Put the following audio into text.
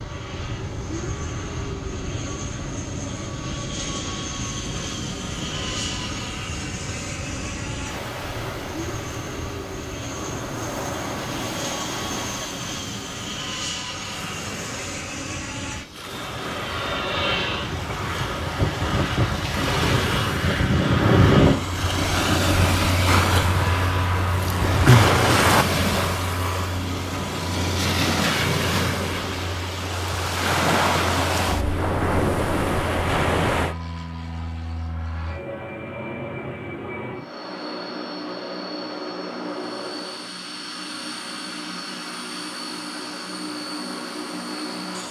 (no speech)